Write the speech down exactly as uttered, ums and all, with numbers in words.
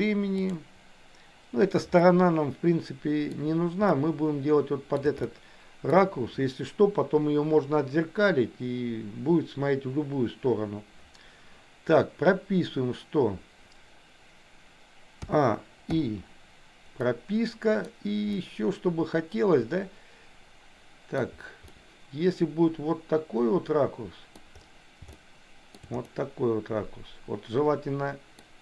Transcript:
времени. Ну, эта сторона нам в принципе не нужна. Мы будем делать вот под этот ракурс. Если что, потом ее можно отзеркалить и будет смотреть в любую сторону. Так, прописываем что? А, и прописка. И еще, чтобы хотелось, да? Так, если будет вот такой вот ракурс. Вот такой вот ракурс. Вот желательно